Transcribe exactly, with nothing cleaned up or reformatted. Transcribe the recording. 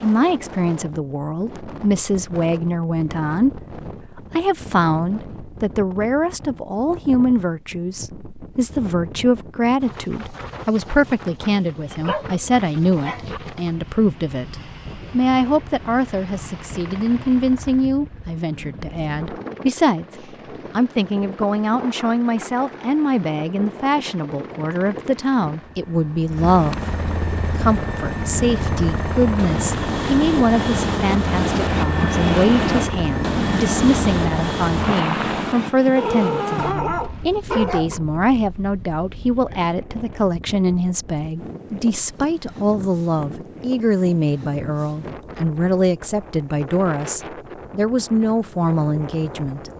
In my experience of the world, Missus Wagner went on, I have found that the rarest of all human virtues is the virtue of gratitude. I was perfectly candid with him. I said I knew it, and approved of it. May I hope that Arthur has succeeded in convincing you? I ventured to add. Besides, I'm thinking of going out and showing myself and my bag in the fashionable quarter of the town. It would be love, comfort, safety, goodness. He made one of his fantastic bows and waved his hand, dismissing Madame Fontaine from further attendance on him. In a few days more, I have no doubt he will add it to the collection in his bag. Despite all the love eagerly made by Earle and readily accepted by Doris, there was no formal engagement.